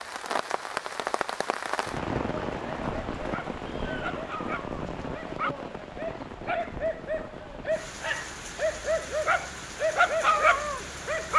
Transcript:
(no speech)